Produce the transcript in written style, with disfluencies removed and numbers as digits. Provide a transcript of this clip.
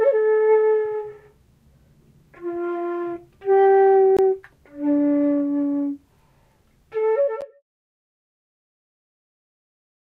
(no speech)